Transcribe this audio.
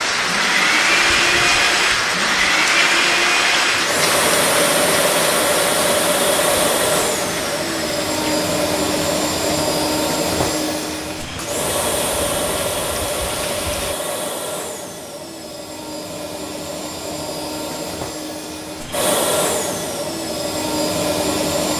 (no speech)